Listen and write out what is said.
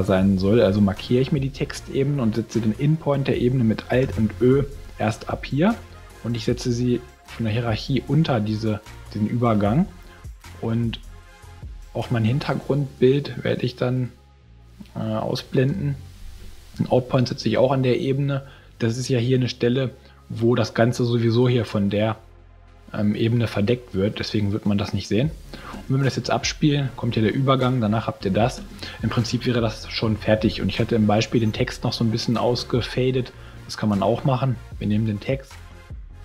sein soll. Also markiere ich mir die Textebene und setze den Inpoint der Ebene mit Alt und Ö erst ab hier. Und ich setze sie von der Hierarchie unter diesen Übergang. Und auch mein Hintergrundbild werde ich dann ausblenden. Den Outpoint setze ich auch an der Ebene. Das ist ja hier eine Stelle, wo das Ganze sowieso hier von der Ebene verdeckt wird. Deswegen wird man das nicht sehen. Und wenn wir das jetzt abspielen, kommt hier der Übergang. Danach habt ihr das. Im Prinzip wäre das schon fertig. Und ich hatte im Beispiel den Text noch so ein bisschen ausgefadet. Das kann man auch machen. Wir nehmen den Text,